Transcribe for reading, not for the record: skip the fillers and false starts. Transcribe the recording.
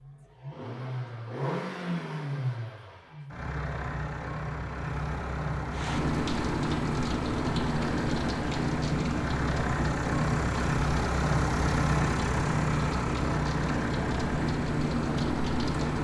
(no speech)